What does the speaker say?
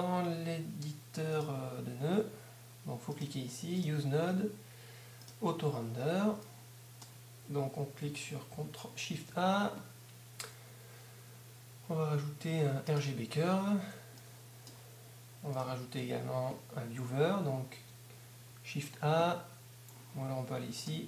dans l'éditeur de nœuds. Donc il faut cliquer ici, Use Node, Auto Render. Donc on clique sur Shift A. On va rajouter un RGB Curve. On va rajouter également un Viewer. Donc Shift A. Ou alors on peut aller ici,